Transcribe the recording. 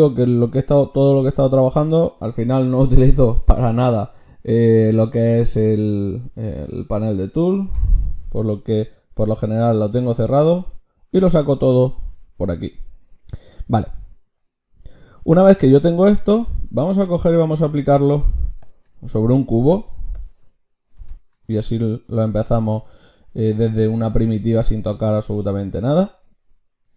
que todo lo que he estado trabajando, al final no utilizo para nada lo que es el panel de tool, por lo que por lo general lo tengo cerrado y lo saco todo por aquí. Vale. Una vez que yo tengo esto, vamos a coger y vamos a aplicarlo sobre un cubo. Y así lo empezamos desde una primitiva sin tocar absolutamente nada.